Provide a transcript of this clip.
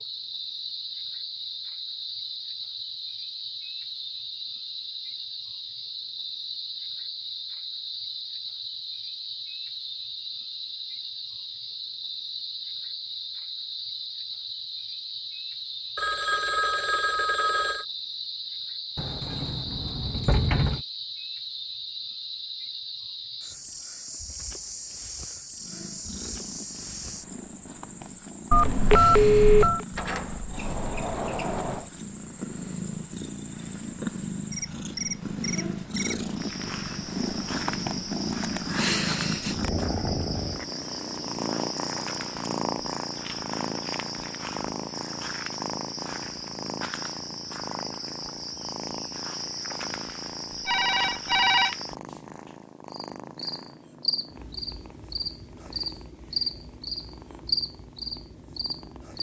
(no speech)